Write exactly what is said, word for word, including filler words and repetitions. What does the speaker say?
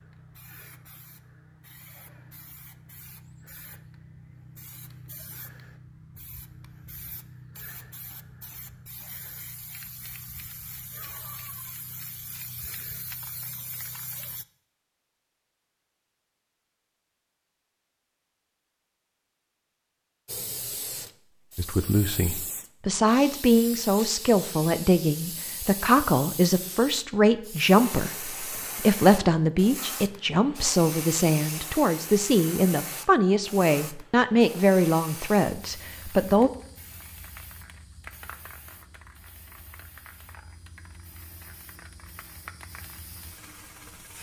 With Lucy. Besides being so skillful at digging, the cockle is a first-rate jumper. If left on the beach, it jumps over the sand towards the sea in the funniest way. Not make very long threads, but though